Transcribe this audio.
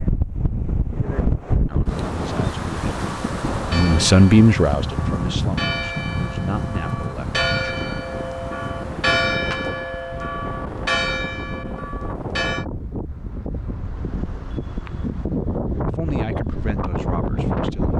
And when the sunbeams roused him from his slumbers, it was not Nappa left on the tree. If only I could prevent those robbers from stealing